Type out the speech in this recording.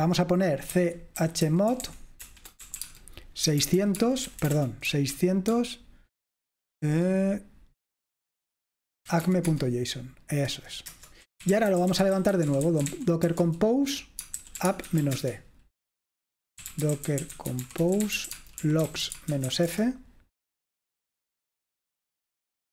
Vamos a poner chmod 600, acme.json. Eso es. Y ahora lo vamos a levantar de nuevo. Docker compose app-d. Docker compose logs-f.